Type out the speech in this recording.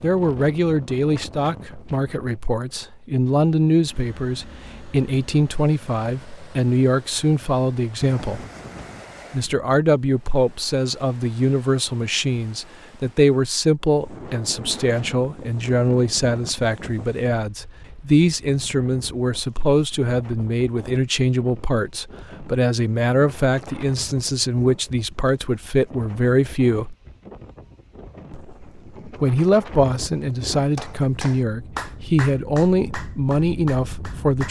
There were regular daily stock market reports in London newspapers in 1825, and New York soon followed the example. Mr. R.W. Pope says of the universal machines that they were simple and substantial and generally satisfactory, but adds, these instruments were supposed to have been made with interchangeable parts, but as a matter of fact the instances in which these parts would fit were very few. When he left Boston and decided to come to New York, he had only money enough for the